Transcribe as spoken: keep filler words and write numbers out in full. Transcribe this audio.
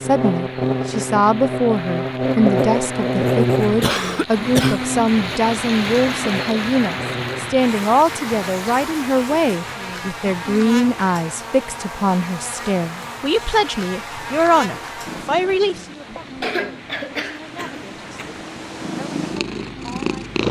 Suddenly, she saw before her, in the dusk of the thick wood, a group of some dozen wolves and hyenas, standing all together right in her way, with their green eyes fixed upon her stare. Will you pledge me your honor if I release you?